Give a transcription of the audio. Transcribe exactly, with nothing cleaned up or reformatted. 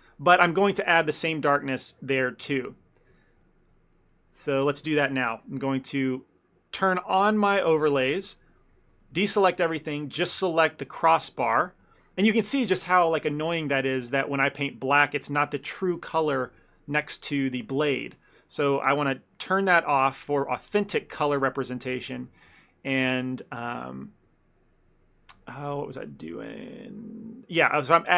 but I'm going to add the same darkness there too. So let's do that now. I'm going to turn on my overlays, deselect everything, just select the crossbar. And you can see just how like annoying that is, that when I paint black, it's not the true color next to the blade. So I want to turn that off for authentic color representation. And um, oh, what was I doing? Yeah, so I'm